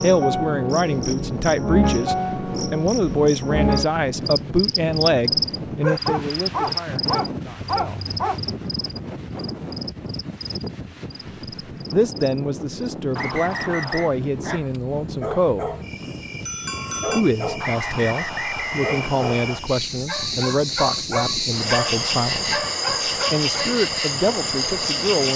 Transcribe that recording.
Hale was wearing riding boots and tight breeches, and one of the boys ran his eyes up boot and leg, and if they were lifted higher, Hale could not tell. This, then, was the sister of the black-haired boy he had seen in the Lonesome Cove. "Who is?" asked Hale, looking calmly at his questioner, and the red fox laughed in the baffled silence. And the spirit of deviltry took the girl